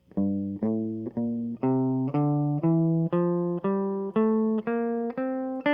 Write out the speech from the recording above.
(no speech)